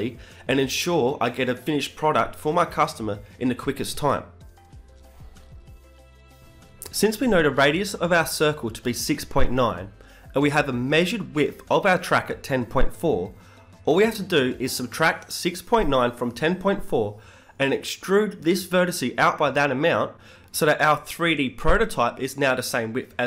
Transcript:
and ensure I get a finished product for my customer in the quickest time. Since we know the radius of our circle to be 6.9 and we have a measured width of our track at 10.4, all we have to do is subtract 6.9 from 10.4 and extrude this vertex out by that amount so that our 3D prototype is now the same width as